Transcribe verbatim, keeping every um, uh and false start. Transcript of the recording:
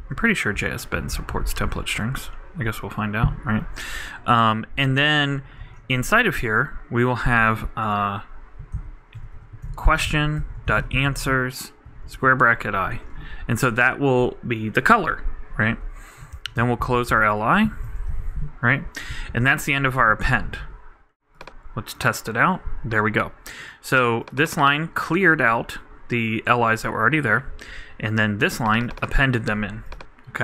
I'm pretty sure J S Ben supports template strings. I guess we'll find out, right? Um, and then inside of here, we will have uh, question.answers square bracket I. And so that will be the color, right? Then we'll close our L I, right? And that's the end of our append. Let's test it out. There we go. So this line cleared out the L Is that were already there, and then this line appended them in.